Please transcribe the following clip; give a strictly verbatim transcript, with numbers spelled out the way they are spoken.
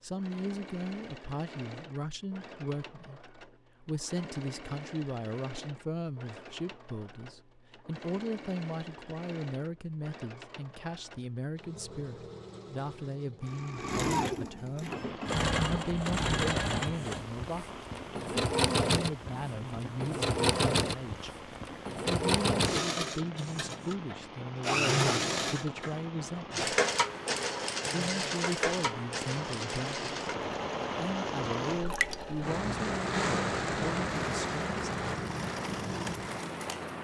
Some years ago, a party of Russian workmen were sent to this country by a Russian firm of shipbuilders in order that they might acquire American methods and catch the American spirit, that after they have been paid a term, have been not left-handed nor buffeted, in a manner unusual for their age. They realized that it would be the most foolish thing in the world to betray resentment. They naturally followed the example of that, and as a rule, we wisely according to the strengths of